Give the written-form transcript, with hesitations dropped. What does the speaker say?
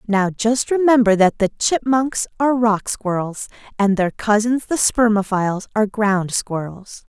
Now just remember that the chipmunks are rock squirrels, and their cousins the spermophiles are ground squirrels.